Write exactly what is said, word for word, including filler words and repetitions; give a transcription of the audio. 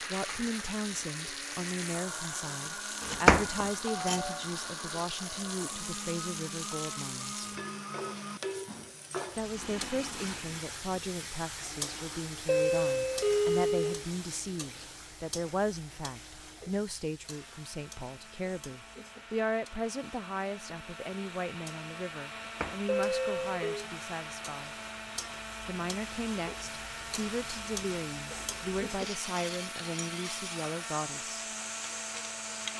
Watson and Townsend, on the American side, advertised the advantages of the Washington route to the Fraser River gold mines. That was their first inkling that fraudulent practices were being carried on, and that they had been deceived, that there was, in fact, no stage route from Saint Paul to Caribou. We are at present the highest up of any white men on the river, and we must go higher to be satisfied. The miner came next, fevered to delirium, lured by the siren of an elusive yellow goddess.